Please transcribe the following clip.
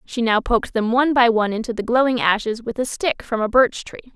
She now poked them one by one into the glowing ashes with a stick from a birch tree.